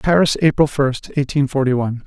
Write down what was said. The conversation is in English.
Paris, April 1st, 1841.